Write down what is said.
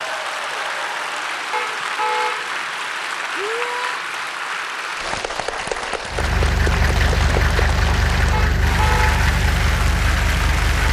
(no speech)